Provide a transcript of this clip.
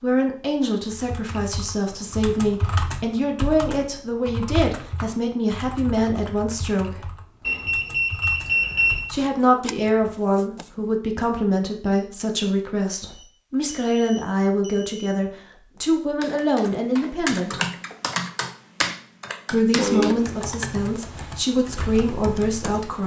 were an angel to sacrifice yourself to save me, and your doing it the way you did has made me a happy man at one stroke." She had not the air of one who would be complimented by such a request. "Miss Grayle and I will go together, two women alone and independent." Through these moments of suspense she would scream or burst out crying.